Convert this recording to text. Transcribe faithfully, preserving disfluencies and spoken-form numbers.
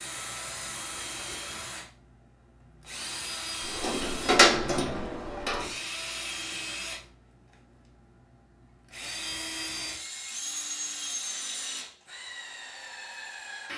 (no speech)